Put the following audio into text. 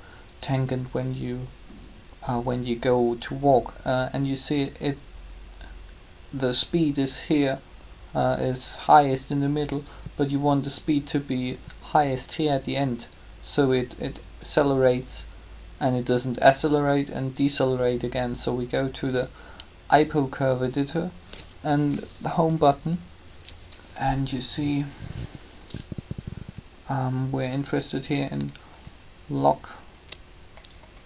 tangent when you go to walk, and you see it. The speed is here, is highest in the middle, but you want the speed to be highest here at the end, so it accelerates and it doesn't accelerate and decelerate again. So we go to the IPO curve editor and the home button, and you see we're interested here in lock